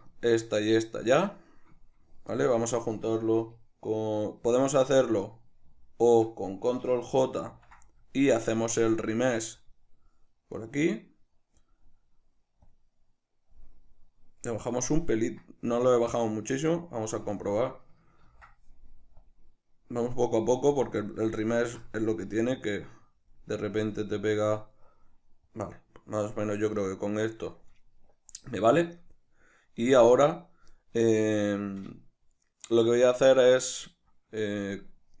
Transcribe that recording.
esta y esta ya. ¿Vale? Vamos a juntarlo con... Podemos hacerlo o con control J y hacemos el remesh por aquí. Le bajamos un pelito, no lo he bajado muchísimo, vamos a comprobar. Vamos poco a poco porque el remesh es lo que tiene, que de repente te pega. Vale, más o menos yo creo que con esto me vale. Y ahora lo que voy a hacer es